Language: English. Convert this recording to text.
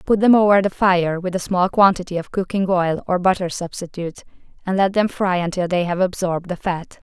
Put them over the fire with a small quantity of cooking oil or butter substitute and let them fry until they have absorbed the fat.